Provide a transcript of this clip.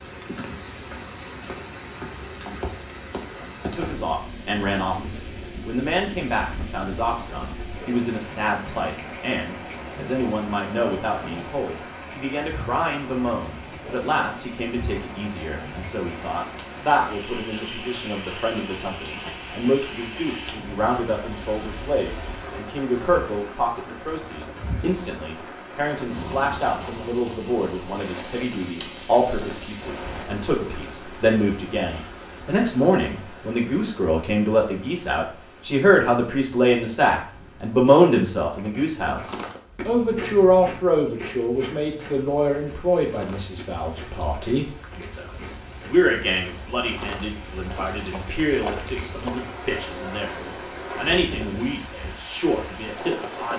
He took his ox and ran off with it. When the man came back and found his ox gone, he was in a sad plight, and, as anyone might know without being told, he began to cry and bemoan. But at last he came to take it easier, and so he thought, that will put him in the position of the friend of the company, and most of his dupes will be rounded up and sold as slaves, and King Gurgurk will pocket the proceeds. Instantly, Harrington slashed out from the middle of the board with one of his heavy-duty, all-purpose pieces, and took a piece, then moved again. The next morning, when the goose girl came to let the geese out, she heard how the priest lay in the sack, and bemoaned himself in the goose house. Overture after overture was made to the lawyer employed by Mrs. Valve's party. Themselves. We're a gang of bloody-handed, flint-hearted, imperialistic sons of bitches, and therefore, on anything we say is sure to be a hit with odds